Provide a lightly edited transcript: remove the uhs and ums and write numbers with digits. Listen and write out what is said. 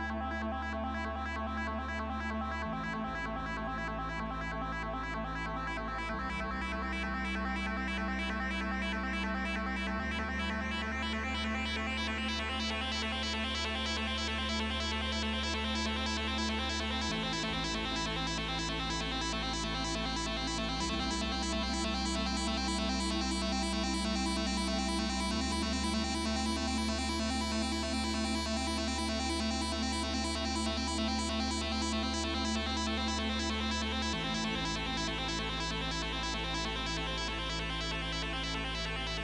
(no speech)